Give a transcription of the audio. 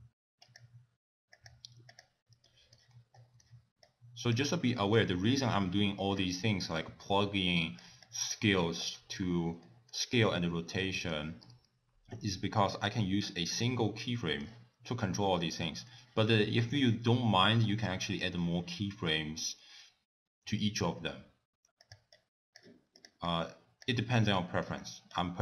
So just to be aware, the reason I'm doing all these things like plugging scales to scale and rotation is because I can use a single keyframe to control all these things. But if you don't mind, you can actually add more keyframes to each of them. It depends on your preference. I'm